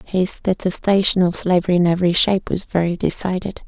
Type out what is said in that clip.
His detestation of slavery in every shape was very decided.